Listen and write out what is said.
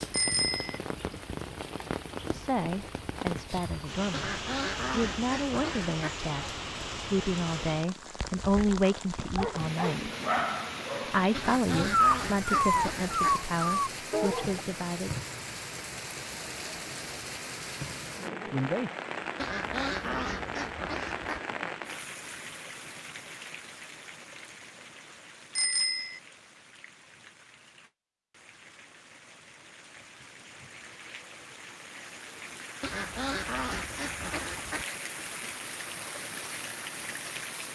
To say, as fat as a drummer, he is not a wonder they are fat, sleeping all day and only waking to eat all night. I follow you. Monte Cristo entered the tower, which was divided. Embrace.